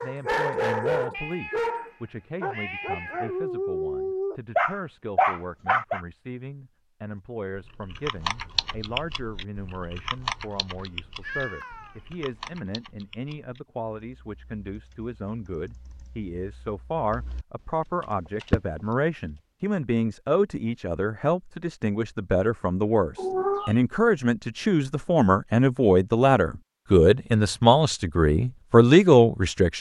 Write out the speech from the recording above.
They employ a moral police, which occasionally becomes a physical one, to deter skillful workmen from receiving and employers from giving a larger remuneration for a more useful service. If he is eminent in any of the qualities which conduce to his own good, he is, so far, a proper object of admiration. Human beings owe to each other help to distinguish the better from the worse, and encouragement to choose the former and avoid the latter. Good, in the smallest degree, for legal restriction